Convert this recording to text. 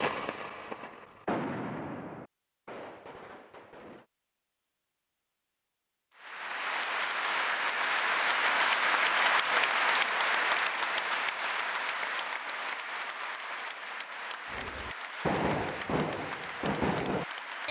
(no speech)